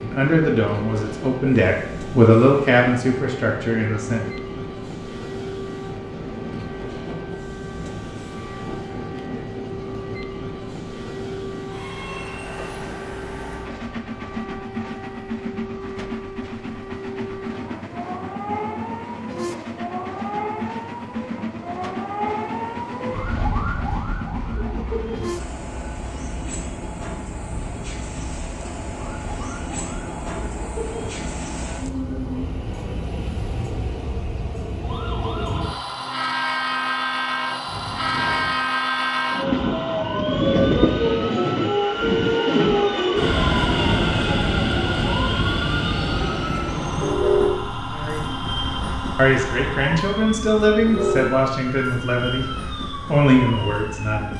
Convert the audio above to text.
Under the dome was its open deck with a little cabin superstructure in the center. Are his great-grandchildren still living? Said Washington with levity. Only in the words, not in the